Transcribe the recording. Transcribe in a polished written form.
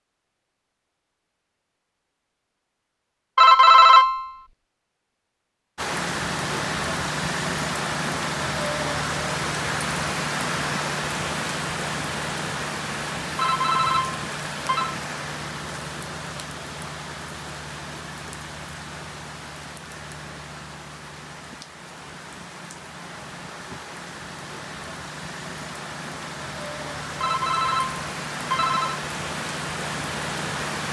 (no speech)